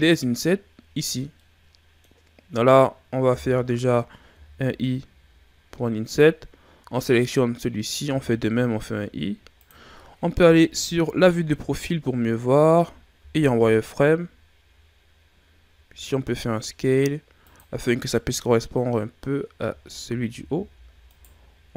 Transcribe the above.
des insets ici. Là, on va faire déjà un i pour un inset. On sélectionne celui-ci, on fait de même, on fait un i. On peut aller sur la vue de profil pour mieux voir et en wireframe. Ici, on peut faire un scale afin que ça puisse correspondre un peu à celui du haut.